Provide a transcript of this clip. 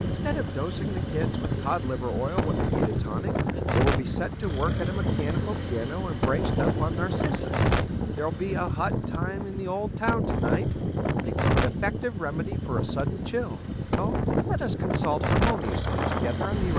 Instead of dosing the kids with cod liver oil when they need a tonic, they will be set to work at a mechanical piano and braced up on Narcissus. There'll be a hot time in the old town tonight. An effective remedy for a sudden chill. Let us consult harmoniously together on the